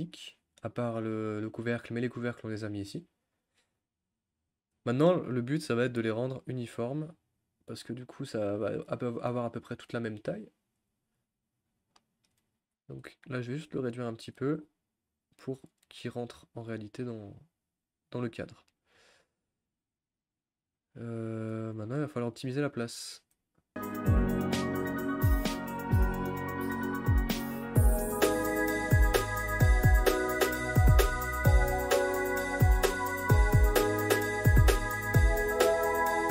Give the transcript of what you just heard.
à part le couvercle, mais les couvercles on les a mis ici. Maintenant le but ça va être de les rendre uniformes, parce que du coup ça va avoir à peu près toute la même taille. Donc là je vais juste le réduire un petit peu pour qu'il rentre en réalité dans le cadre. Maintenant il va falloir optimiser la place.